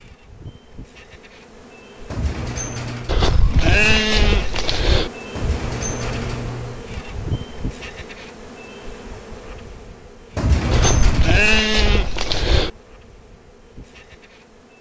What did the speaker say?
(no speech)